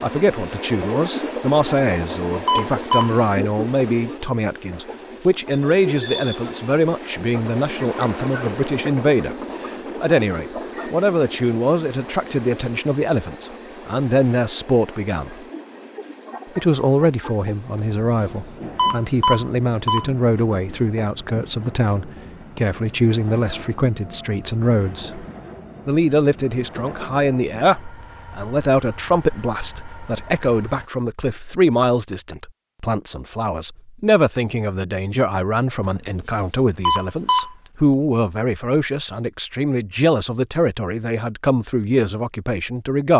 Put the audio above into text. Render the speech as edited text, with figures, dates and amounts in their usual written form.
I forget what the tune was, the Marseillaise or Die Wacht am Rhein or maybe Tommy Atkins, which enrages the elephants very much, being the national anthem of the British invader. At any rate, whatever the tune was, it attracted the attention of the elephants, and then their sport began. It was all ready for him on his arrival, and he presently mounted it and rode away through the outskirts of the town, carefully choosing the less frequented streets and roads. The leader lifted his trunk high in the air and let out a trumpet blast that echoed back from the cliff 3 miles distant. Plants and flowers. Never thinking of the danger, I ran from an encounter with these elephants, who were very ferocious and extremely jealous of the territory they had come through years of occupation to regard